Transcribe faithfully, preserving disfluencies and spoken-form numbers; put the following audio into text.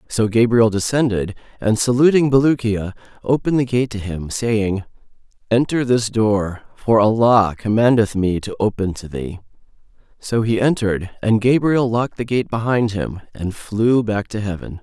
So Gabriel descended, and saluting Bulukiya, opened the gate to him, saying, Enter this door, for Allah commandeth me to open to thee. So he entered, and Gabriel locked the gate behind him, and flew back to heaven.